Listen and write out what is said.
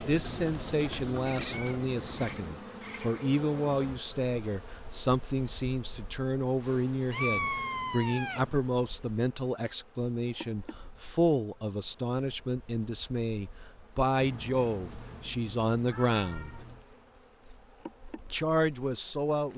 This sensation lasts only a second, for even while you stagger, something seems to turn over in your head, bringing uppermost the mental exclamation, full of astonishment and dismay, "By Jove, she's on the ground!" The charge was so